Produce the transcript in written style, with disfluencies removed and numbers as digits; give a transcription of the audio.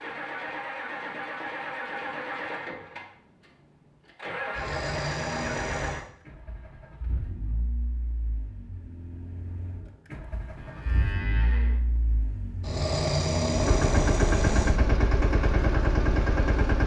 (no speech)